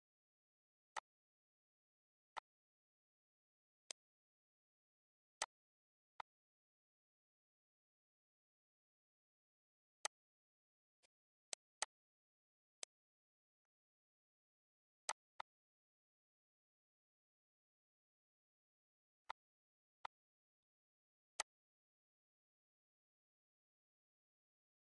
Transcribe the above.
(no speech)